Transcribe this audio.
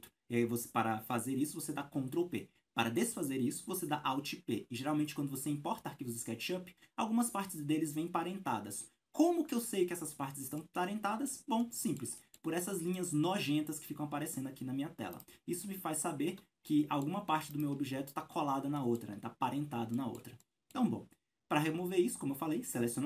E aí, para fazer isso, você dá Ctrl+P. Para desfazer isso, você dá Alt+P. E geralmente, quando você importa arquivos do SketchUp, algumas partes deles vêm parentadas. Como que eu sei que essas partes estão parentadas? Bom, simples. Por essas linhas nojentas que ficam aparecendo aqui na minha tela. Isso me faz saber que alguma parte do meu objeto está colada na outra, está parentado na outra. Então, bom, para remover isso, como eu falei, seleciono